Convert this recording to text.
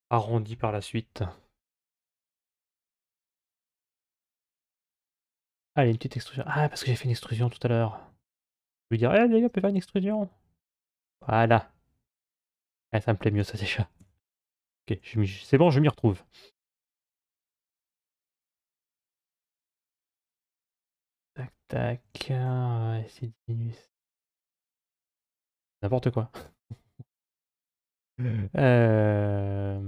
arrondi par la suite. Allez, une petite extrusion. Ah, parce que j'ai fait une extrusion tout à l'heure. Je vais dire, les gars, on peut faire une extrusion. Voilà. Ah, ça me plaît mieux, ça déjà. Ok, c'est bon, je m'y retrouve. Tac, tac. On va essayer de diminuer. N'importe quoi.